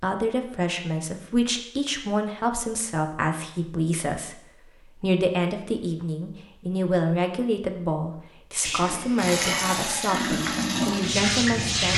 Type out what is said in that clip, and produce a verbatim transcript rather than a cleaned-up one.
other refreshments, of which each one helps himself as he pleases. Near the end of the evening, in a well-regulated ball, it is customary to have a supper, and the gentlemen spend